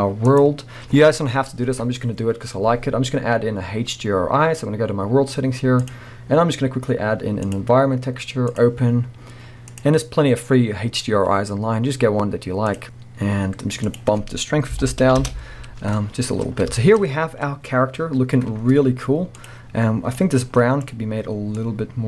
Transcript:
our world. You guys don't have to do this. I'm just going to do it because I like it. I'm just going to add in a HDRI. So I'm going to go to my world settings here, and I'm just going to quickly add in an environment texture, open. And there's plenty of free HDRIs online. Just get one that you like. And I'm just going to bump the strength of this down just a little bit. So here we have our character looking really cool. I think this brown could be made a little bit more